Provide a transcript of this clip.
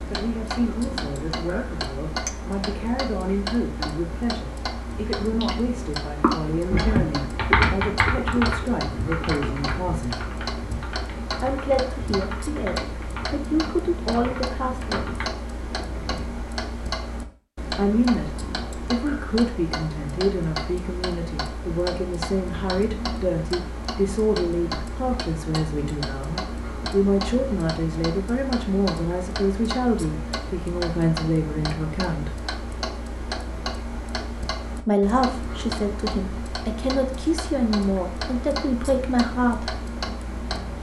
But we have seen also that work of war might be carried on in hope and with pleasure, if it were not wasted by folly and tyranny, by the perpetual strife of opposing classes. I'm glad to hear the end, but you put it all in the past tense. I mean that if we could be contented in a free community to work in the same hurried, dirty, disorderly, heartless way as we do now, we might shorten our day's labour very much more than I suppose we shall do, taking all kinds of labour into account. My love, she said to him, I cannot kiss you any more, and that will break my heart.